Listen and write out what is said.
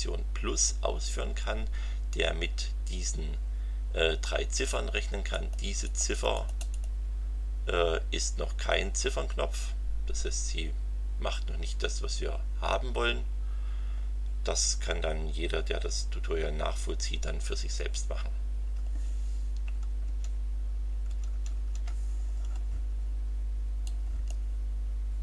Option Plus ausführen kann, der mit diesen 3 Ziffern rechnen kann. Diese Ziffer ist noch kein Ziffernknopf, das heißt, sie macht noch nicht das, was wir haben wollen. Das kann dann jeder, der das Tutorial nachvollzieht, dann für sich selbst machen.